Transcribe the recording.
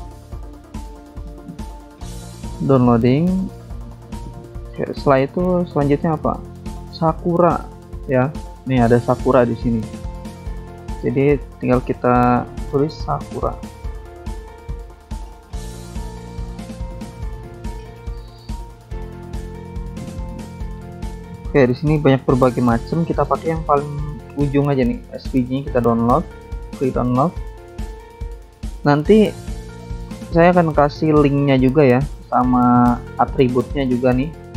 Downloading. Setelah itu selanjutnya apa? Sakura ya. Nih ada Sakura di sini. Jadi tinggal kita tulis Sakura. Oke, di sini banyak berbagai macam. Kita pakai yang paling ujung aja nih. SVG kita download, klik download. Nanti saya akan kasih linknya juga ya, sama atributnya juga nih.